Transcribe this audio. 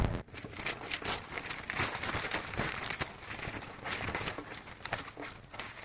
(no speech)